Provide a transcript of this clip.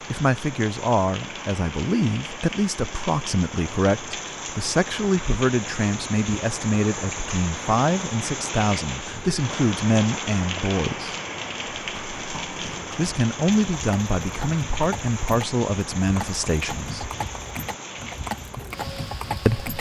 If my figures are, as I believe, at least approximately correct, the sexually perverted tramps may be estimated at between 5,000 and 6,000. This includes men and boys. This can only be done by becoming part and parcel of its manifestations.